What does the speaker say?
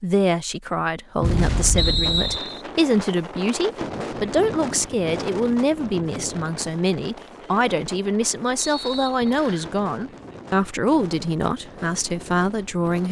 "There," she cried, holding up the severed ringlet. "Isn't it a beauty? But don't look scared, it will never be missed among so many. I don't even miss it myself, although I know it is gone." "After all, did he not?" asked her father, drawing